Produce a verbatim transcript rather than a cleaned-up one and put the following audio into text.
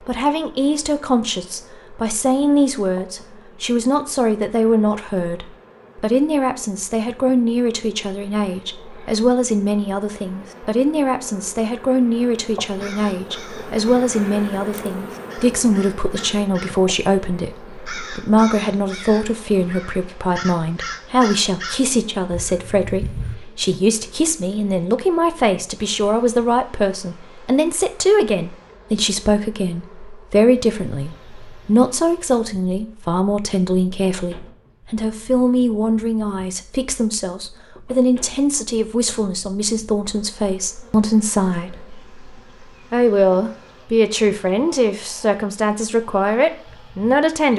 But having eased her conscience by saying these words, she was not sorry that they were not heard. But in their absence they had grown nearer to each other in age, as well as in many other things. But in their absence they had grown nearer to each other in age, as well as in many other things. Dixon would have put the chain on before she opened it, but Margaret had not a thought of fear in her preoccupied mind. "How we shall kiss each other," said Frederick. "She used to kiss me, and then look in my face to be sure I was the right person, and then set to again." Then she spoke again, very differently, not so exultingly, far more tenderly and carefully, and her filmy, wandering eyes fixed themselves with an intensity of wistfulness on Missus Thornton's face. Thornton sighed. "I will be a true friend if circumstances require it. Not a tender